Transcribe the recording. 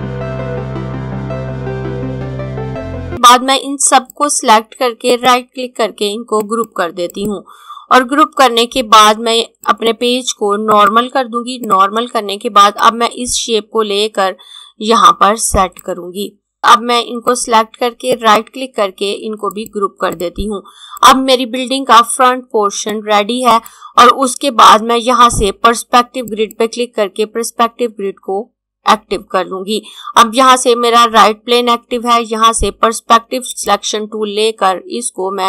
बाद में इन सबको सिलेक्ट करके राइट क्लिक करके इनको ग्रुप कर देती हूँ और ग्रुप करने के बाद मैं अपने पेज को नॉर्मल कर दूंगी। नॉर्मल करने के बाद अब मैं इस शेप को लेकर यहाँ पर सेट करूंगी। अब मैं इनको सिलेक्ट करके राइट क्लिक करके इनको भी ग्रुप कर देती हूँ। अब मेरी बिल्डिंग का फ्रंट पोर्शन रेडी है और उसके बाद मैं यहाँ से पर्सपेक्टिव ग्रिड पे क्लिक करके पर्सपेक्टिव ग्रिड को एक्टिव कर लूंगी। अब यहाँ से मेरा राइट प्लेन एक्टिव है, यहाँ से पर्सपेक्टिव सिलेक्शन टूल लेकर इसको मैं